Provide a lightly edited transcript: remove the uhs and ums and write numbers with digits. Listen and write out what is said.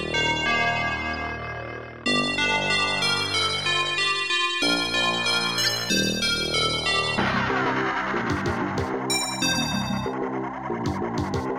(no speech)